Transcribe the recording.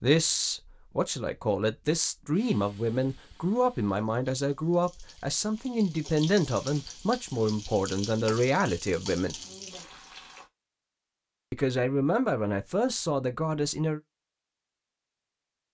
This, what should I call it, this dream of women grew up in my mind as I grew up as something independent of and much more important than the reality of women. Because I remember when I first saw the goddess in her